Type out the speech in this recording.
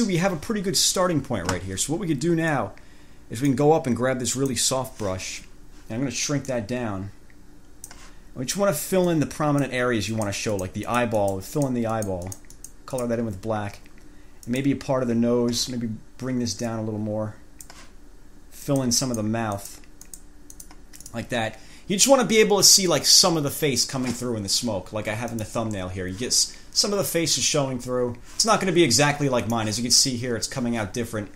We have a pretty good starting point right here. So what we could do now is we can go up and grab this really soft brush, and I'm going to shrink that down. We just want to fill in the prominent areas you want to show, like the eyeball. We'll fill in the eyeball, color that in with black, and maybe a part of the nose. Maybe bring this down a little more. Fill in some of the mouth, like that. You just want to be able to see like some of the face coming through in the smoke, like I have in the thumbnail here. You get some of the face is showing through. It's not going to be exactly like mine. As you can see here, it's coming out different.